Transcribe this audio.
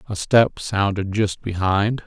A step sounded just behind.